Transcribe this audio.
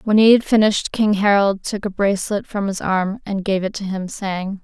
When he had finished, King Harold took a bracelet from his arm and gave it to him, saying,